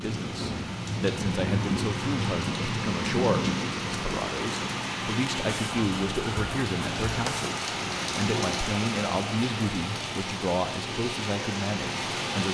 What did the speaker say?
business, that since I had been so foolhardy as to come ashore with these desperados, the least I could do was to overhear them at their councils, and that my plain and obvious duty was to draw as close as I could manage, under